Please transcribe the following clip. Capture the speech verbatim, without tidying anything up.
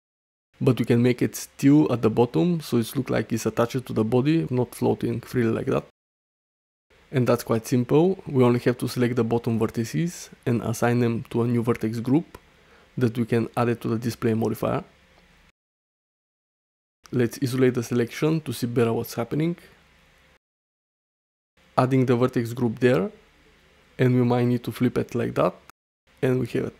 But we can make it still at the bottom, so it looks like it's attached to the body, not floating freely like that. And that's quite simple. We only have to select the bottom vertices and assign them to a new vertex group that we can add it to the display modifier. Let's isolate the selection to see better what's happening. Adding the vertex group there, and we might need to flip it like that, and we have it.